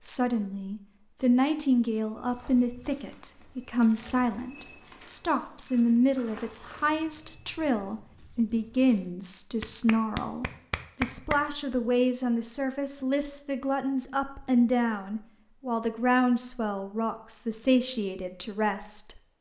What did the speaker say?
Suddenly the nightingale up in the thicket becomes silent, stops in the middle of its highest trill, and begins to snarl. The splash of the waves on the surface lifts the gluttons up and down, while the ground swell rocks the satiated to rest.